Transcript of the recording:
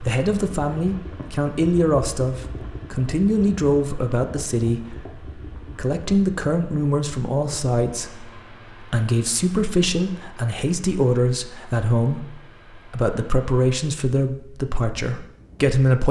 The head of the family, Count Ilya Rostov, continually drove about the city, collecting the current rumors from all sides, and gave superficial and hasty orders at home about the preparations for their departure. Get him an appointment